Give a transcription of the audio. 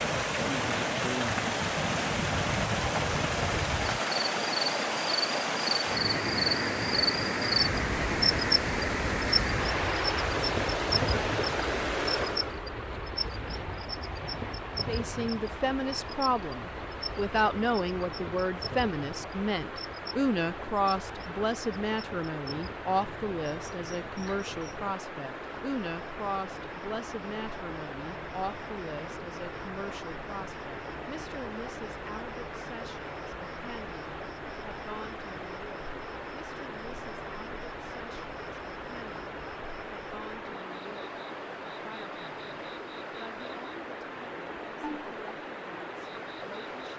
Facing the feminist problem without knowing what the word feminist meant. Una crossed blessed matrimony off the list as a commercial prospect. Una crossed blessed matrimony off the list as a commercial prospect. Mr. and Mrs. Albert Sessions of Canada have gone to New York. Mr. and Mrs. Albert Sessions of Canada have gone to New York. Firecracker. But he owned the title because he collected rights of broken